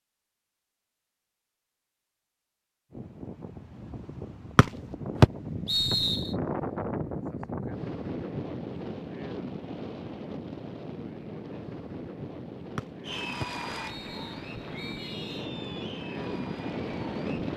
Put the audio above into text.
(no speech)